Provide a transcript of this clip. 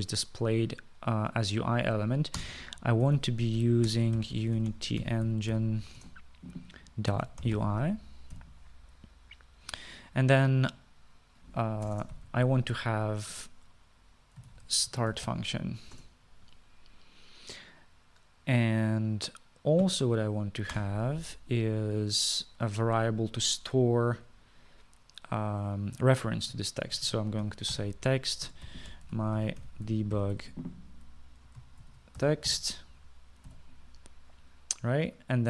displayed as UI element. I want to be using Unity Engine.ui, and then I want to have start function, and also what I want to have is a variable to store reference to this text. So I'm going to say text my debug text, right? And then